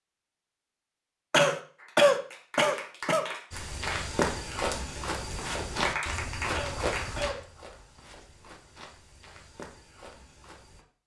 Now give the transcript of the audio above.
(no speech)